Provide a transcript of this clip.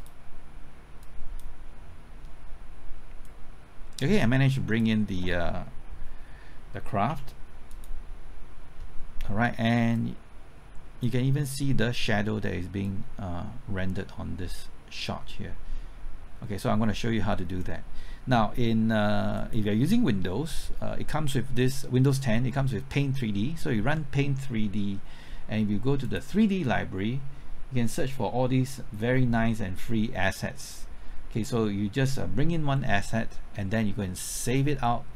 Okay, I managed to bring in the craft. All right, and you can even see the shadow that is being rendered on this shot here. Okay, so I'm going to show you how to do that. Now, in if you're using Windows, it comes with this Windows 10. It comes with Paint 3D. So you run Paint 3D, and if you go to the 3D library, you can search for all these very nice and free assets. Okay, so you just bring in one asset, and then you go and save it out